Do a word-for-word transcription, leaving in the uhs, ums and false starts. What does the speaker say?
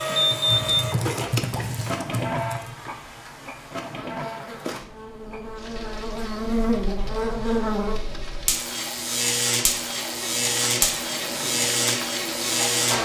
(no speech)